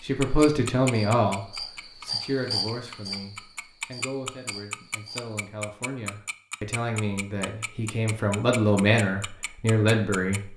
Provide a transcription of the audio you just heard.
She proposed to tell me all, secure a divorce for me, and go with Edward and settle in California, by telling me that he came from Ludlow Manor near Ledbury,